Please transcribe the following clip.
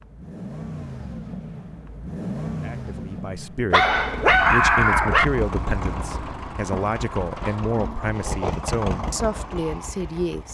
Actively by spirit, which in its material dependence has a logical and moral primacy of its own. Softly and said yes.